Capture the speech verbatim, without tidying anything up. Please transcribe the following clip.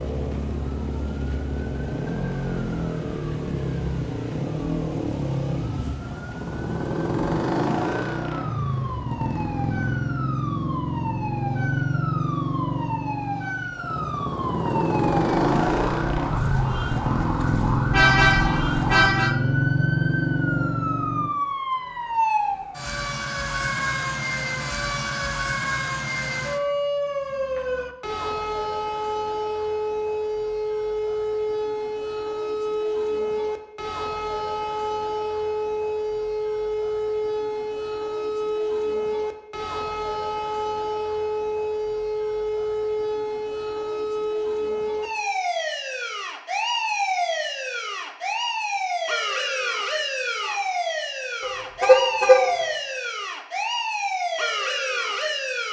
(no speech)